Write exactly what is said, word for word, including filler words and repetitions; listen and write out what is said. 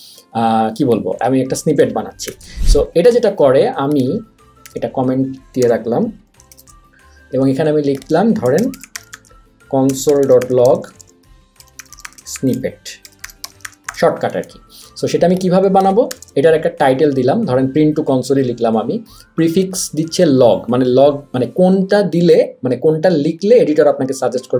কি বলবো আমি একটা স্নিপেট বানাচ্ছি। সো এটা যেটা করে আমি এটা কমেন্ট দিয়ে রাখলাম এবং এখানে আমি লিখলাম ধরেন console.log snippet শর্টকাট আর কি। সো সেটা আমি কিভাবে বানাবো, এটার একটা টাইটেল দিলাম, ধরেন প্রিন্ট টু কনসোলে লিখলাম আমি, প্রিফিক্স দিচ্ছে লগ, মানে লগ মানে কোনটা দিলে মানে কোনটা লিখলে এডিটর আপনাকে সাজেস্ট করবে